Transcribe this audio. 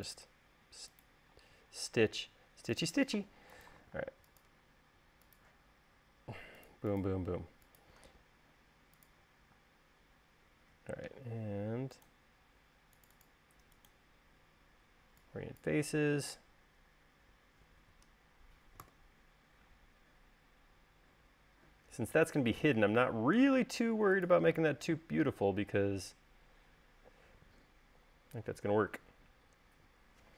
Just stitch, stitchy, stitchy. All right. Boom, boom, boom. All right, and orient faces. Since that's going to be hidden, I'm not really too worried about making that too beautiful because I think that's going to work.